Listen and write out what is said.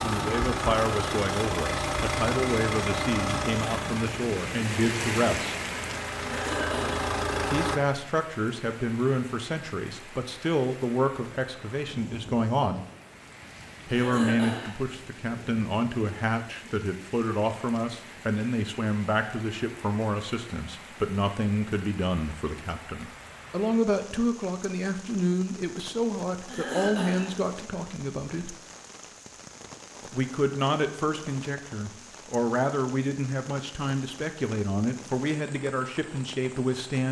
and the wave of fire was going over us. A tidal wave of the sea came out from the shore and did the rest. These vast structures have been ruined for centuries, but still the work of excavation is going on. Taylor managed to push the captain onto a hatch that had floated off from us, and then they swam back to the ship for more assistance, but nothing could be done for the captain. Along about 2 o'clock in the afternoon, it was so hot that all hands got to talking about it. We could not at first conjecture, or rather we didn't have much time to speculate on it, for we had to get our ship in shape to withstand